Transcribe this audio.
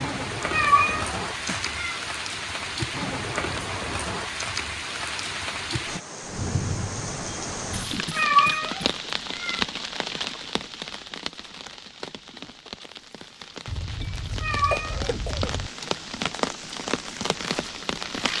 (no speech)